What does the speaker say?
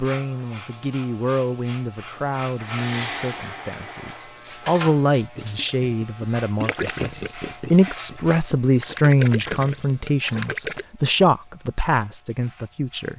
brain was the giddy whirlwind of a crowd of new circumstances, all the light and shade of a metamorphosis, inexpressibly strange confrontations, the shock of the past against the future,